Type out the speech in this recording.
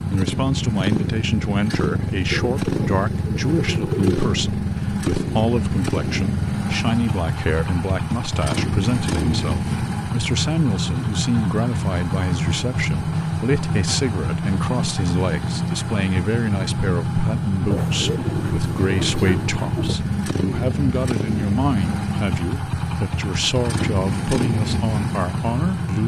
in response to my invitation to enter, a short, dark, Jewish-looking person with olive complexion, shiny black hair and black mustache presented himself. Mr. Samuelson, who seemed gratified by his reception, lit a cigarette and crossed his legs, displaying a very nice pair of patent boots with grey suede tops. You haven't got it in your mind, have you, that you're sort of putting us on our honor?